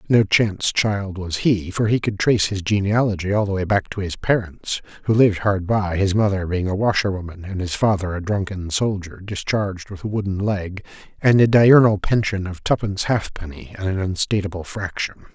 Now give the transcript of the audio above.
No chance child was he, for he could trace his genealogy all the way back to his parents, who lived hard by, his mother being a washerwoman and his father a drunken soldier, discharged with a wooden leg, and a diurnal pension of 2 halfpenny and an unstatable fraction.